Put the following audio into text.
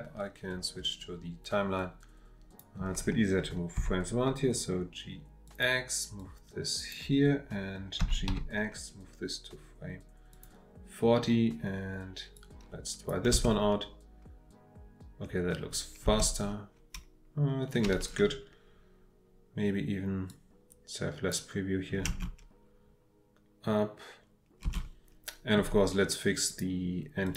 I can switch to the timeline. It's a bit easier to move frames around here. So GX, move this here, and GX, move this to frame 40, and let's try this one out. Okay, that looks faster. I think that's good. Maybe even let's have less preview here. Up. And of course, let's fix the